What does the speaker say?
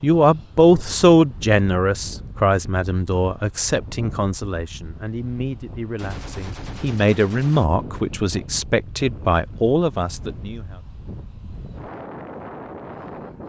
"You are both so generous!" cries Madame Dor, accepting consolation, and immediately relapsing. He made a remark which was expected by all of us that knew how